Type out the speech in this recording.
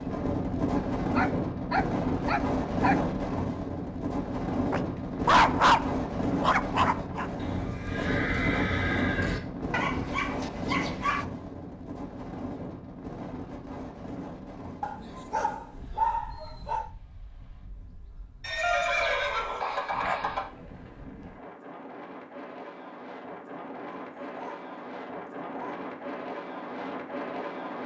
(no speech)